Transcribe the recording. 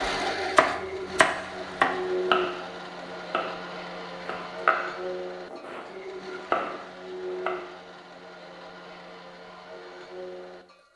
(no speech)